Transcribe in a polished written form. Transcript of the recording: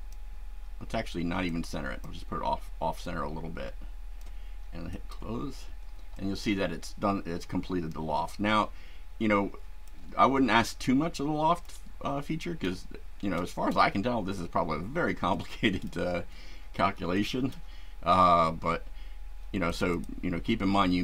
Let's actually not even center it. I'll just put it off center a little bit, and hit close, and you'll see that it's done. It's completed the loft. Now, you know, I wouldn't ask too much of the loft feature, because, you know, as far as I can tell, this is probably a very complicated calculation. But, you know, so, you know, keep in mind